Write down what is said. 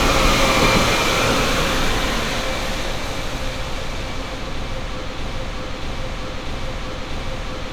(no speech)